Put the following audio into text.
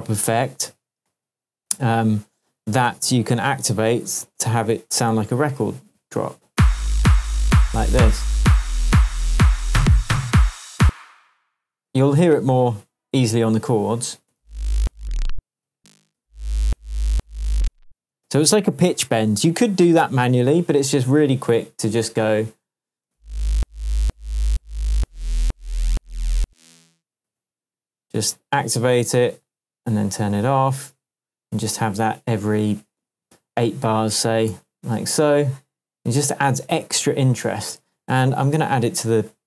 effect that you can activate to have it sound like a record drop, like this. You'll hear it more easily on the chords. So it's like a pitch bend. You could do that manually, but it's just really quick to just go. Just activate it and then turn it off and just have that every 8 bars, say, like so. It just adds extra interest. And I'm going to add it to the